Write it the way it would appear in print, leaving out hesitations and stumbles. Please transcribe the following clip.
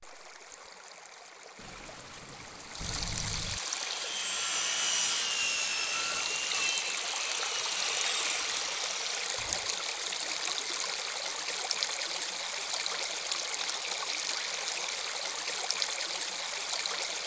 (no speech)